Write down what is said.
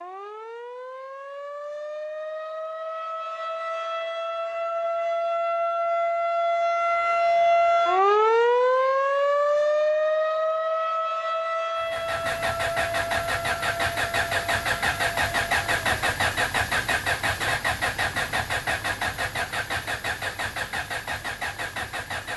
(no speech)